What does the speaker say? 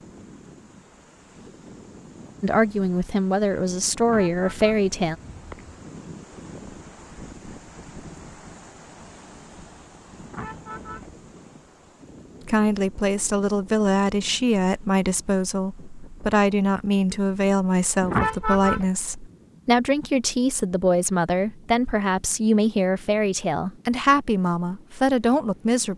and arguing with him whether it was a story or a fairy tale. Kindly placed a little villa at Ischia at my disposal, but I do not mean to avail myself of the politeness. Now drink your tea, said the boy's mother, then perhaps you may hear a fairy tale. And happy, Mamma. Fleda, don't look miserable.